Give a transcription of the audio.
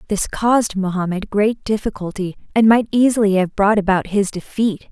This caused Muhammad great difficulty and might easily have brought about his defeat.